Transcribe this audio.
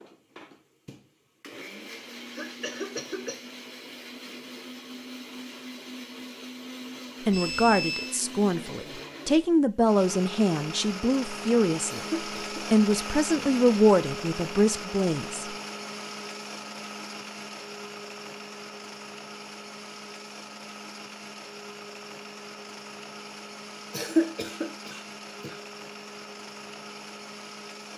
and regarded it scornfully. Taking the bellows in hand, she blew furiously, and was presently rewarded with a brisk blaze.